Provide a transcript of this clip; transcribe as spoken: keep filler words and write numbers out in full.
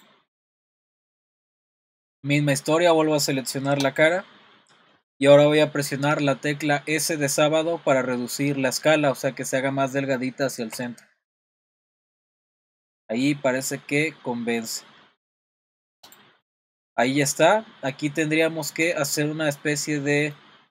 Misma historia, vuelvo a seleccionar la cara. Y ahora voy a presionar la tecla S de sábado para reducir la escala, o sea que se haga más delgadita hacia el centro. Ahí parece que convence. Ahí ya está. Aquí tendríamos que hacer una especie de